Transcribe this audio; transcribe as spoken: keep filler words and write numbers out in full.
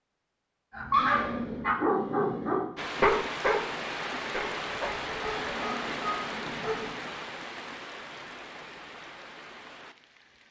(no speech)